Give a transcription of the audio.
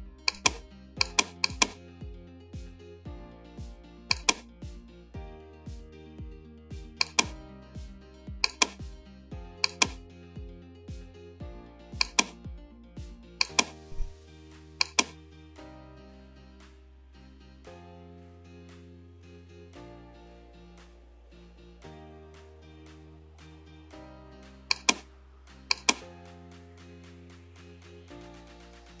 (no speech)